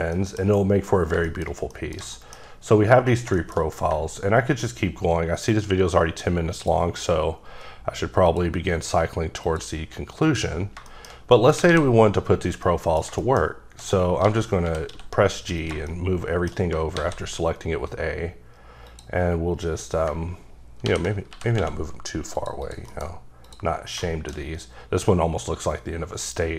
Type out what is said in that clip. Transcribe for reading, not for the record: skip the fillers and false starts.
ends, and it'll make for a very beautiful piece. So we have these 3 profiles, and I could just keep going. I see this video is already 10 minutes long, so I should probably begin cycling towards the conclusion. But let's say that we wanted to put these profiles to work. So I'm just going to press G and move everything over after selecting it with A. And we'll just, you know, maybe not move them too far away, you know. I'm not ashamed of these. This one almost looks like the end of a state.